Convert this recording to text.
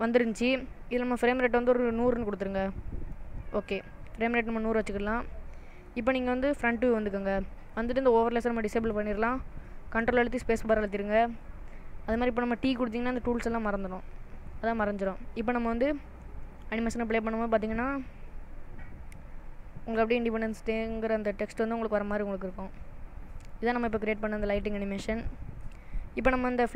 வந்துருந்துச்சு. இதில் நம்ம ஃப்ரேம் ரேட் வந்து ஒரு 100ன்னு கொடுத்துருங்க. ஓகே, ஃப்ரேம் ரேட் நம்ம 100 வச்சுக்கலாம். இப்போ நீங்கள் வந்து ஃப்ரண்ட் வியூ வந்துக்கோங்க. வந்துட்டு இந்த ஓவர்லேஸை நம்ம டிசேபிள் பண்ணிடலாம். கண்ட்ரோல் அழுத்தி ஸ்பேஸ் பார் அழுத்திடுங்க. அது மாதிரி இப்போ நம்ம டீ கொடுத்திங்கன்னா அந்த டூல்ஸ் எல்லாம் மறந்துடும், அதான் மறைஞ்சிரும். இப்போ நம்ம வந்து அனிமேஷனை ப்ளே பண்ணும்போது பார்த்தீங்கன்னா உங்களுக்கு அப்படியே இண்டிபெண்டன்ஸ் டேங்கிற அந்த டெக்ஸ்ட் வந்து உங்களுக்கு வர மாதிரி உங்களுக்கு இருக்கும். இதான் நம்ம இப்போ க்ரியேட் பண்ண அந்த லைட்டிங் அனிமேஷன். இப்போ நம்ம இந்த